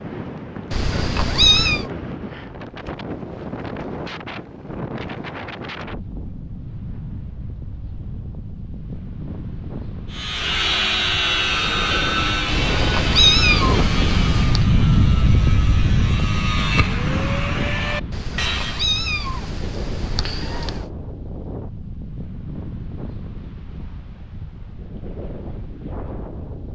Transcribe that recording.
(no speech)